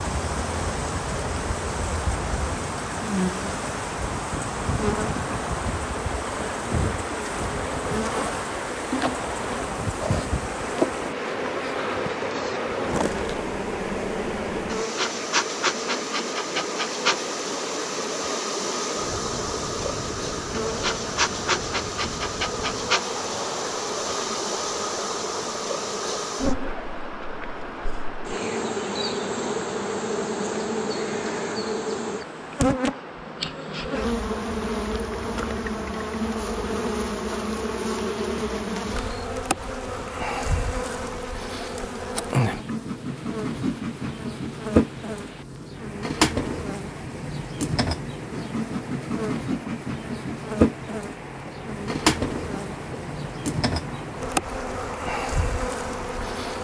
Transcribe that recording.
(no speech)